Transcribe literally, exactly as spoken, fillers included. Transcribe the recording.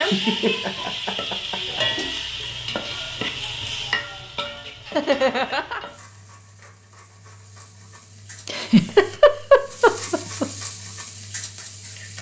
(no speech)